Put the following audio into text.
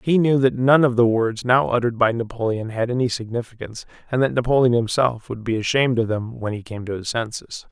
He knew that none of the words now uttered by Napoleon had any significance, and that Napoleon himself would be ashamed of them when he came to his senses.